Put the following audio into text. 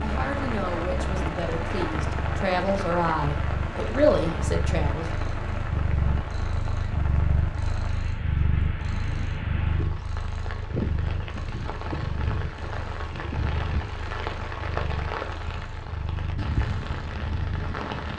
I hardly know which was the better pleased, Traddles or I. But really, said Traddles,